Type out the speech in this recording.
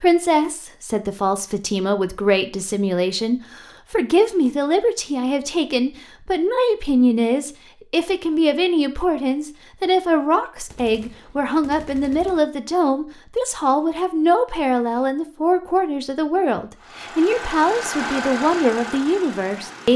"Princess," said the false Fatima with great dissimulation, "forgive me the liberty I have taken, but my opinion is, if it can be of any importance, that if a roc's egg were hung up in the middle of the dome, this hall would have no parallel in the 4 quarters of the world, and your palace would be the wonder of the universe."